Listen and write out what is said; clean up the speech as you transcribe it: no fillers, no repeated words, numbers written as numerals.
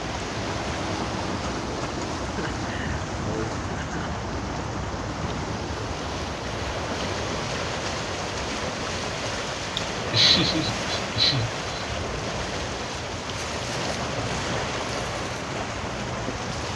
(no speech)